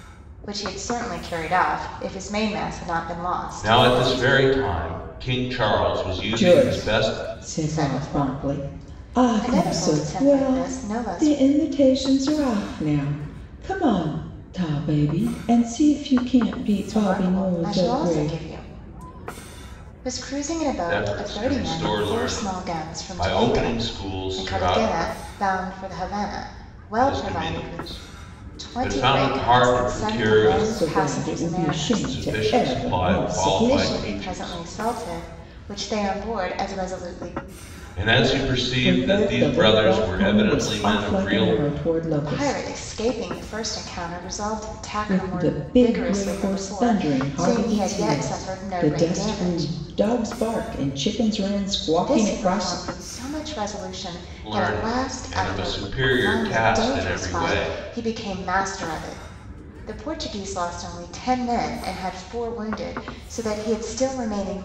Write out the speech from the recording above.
which he had certainly carried out if his mainmast had not been lost. Now at this very time, King Charles was using his best... Since I was promptly. The invitations are off now. Come on, tall baby, and see if you can't beat Bobby Moore's I shall also give you. Was cruising in a boat of 30 men with 4 small guns from Jamaica and Cartagena bound for the Havana, well provided with 20 great guns and 7 passengers and mariners. Sufficient supply of qualified teachers. Presently assaulted, which they on board as resolutely. And as you perceived that these brothers were evidently men of real, the pirate, escaping the first encounter, resolved to attack her more vigorously than before, seeing he had yet suffered no great damage. Dogs bark and chickens ran squawking across with so much resolution that at last, after a superior cast in every way, he became master of it. The Portuguese lost only 10 men and had 4 wounded, so that he had still remaining